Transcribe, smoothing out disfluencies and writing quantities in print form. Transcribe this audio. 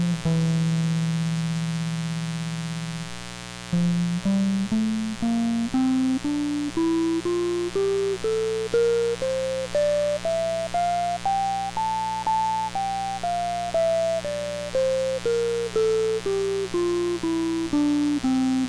(no speech)